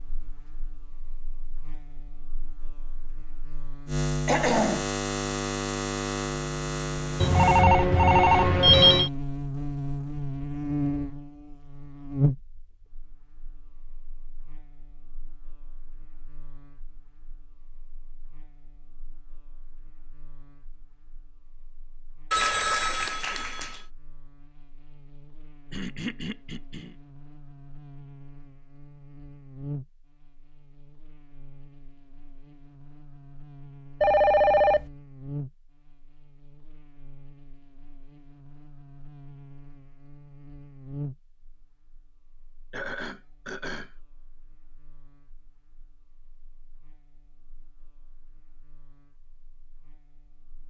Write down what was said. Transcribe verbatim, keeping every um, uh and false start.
(no speech)